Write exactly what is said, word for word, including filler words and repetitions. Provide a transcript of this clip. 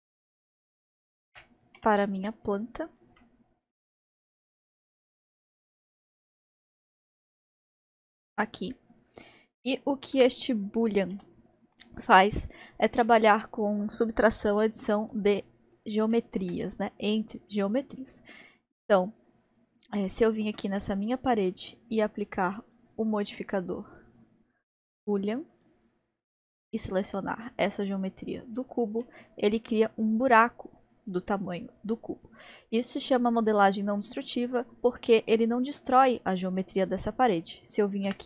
para a minha planta. Aqui. E o que este boolean faz é trabalhar com subtração, adição de geometrias, né? Entre geometrias. Então, é, se eu vim aqui nessa minha parede e aplicar o modificador boolean e selecionar essa geometria do cubo, ele cria um buraco do tamanho do cubo. Isso se chama modelagem não destrutiva porque ele não destrói a geometria dessa parede. Se eu vim aqui